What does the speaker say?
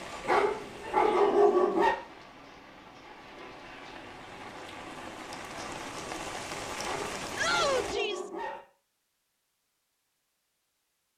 (no speech)